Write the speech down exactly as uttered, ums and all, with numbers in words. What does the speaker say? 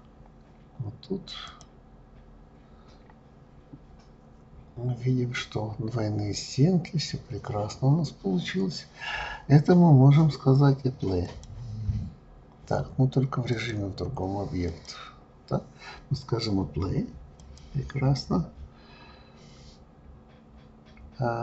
Вот тут мы видим, что двойные стенки, все прекрасно у нас получилось. Это мы можем сказать и play. Так, ну только в режиме в другом объекте. Так, мы скажем и play. Прекрасно.